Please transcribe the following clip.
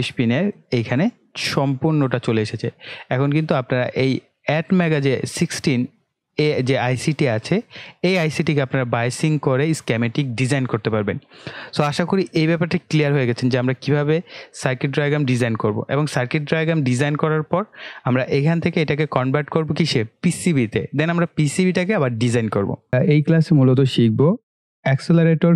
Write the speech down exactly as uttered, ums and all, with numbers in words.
স্পিনে এইখানে সম্পূর্ণটা চলে এসেছে। এখন কিন্তু আপনারা এই অ্যাটমেগা যে সিক্সটিন এ যে আইসিটি আছে এই আইসিটিকে আপনারা বাইসিং করে স্কেমেটিক ডিজাইন করতে পারবেন। সো আশা করি এই ব্যাপারটা ক্লিয়ার হয়ে গেছেন যে আমরা কিভাবে সার্কিট ডায়াগ্রাম ডিজাইন করব, এবং সার্কিট ডায়াগ্রাম ডিজাইন করার পর আমরা এখান থেকে এটাকে কনভার্ট করব কিসে, পিসিবিতে। দেন আমরা পিসিবিটাকে আবার ডিজাইন করব। এই ক্লাসে মূলত শিখব অ্যাক্সেলারেটর